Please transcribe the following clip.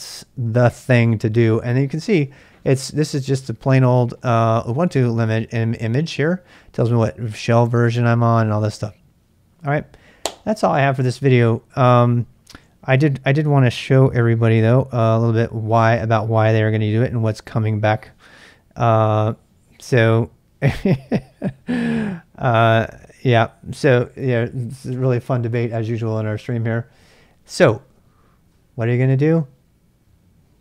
that's the thing to do. And you can see this is just a plain old Ubuntu image here. It tells me what shell version I'm on and all this stuff. All right, that's all I have for this video. I did want to show everybody though a little bit why they are going to do it and what's coming back. So yeah, it's a really fun debate as usual in our stream here. So what are you going to do?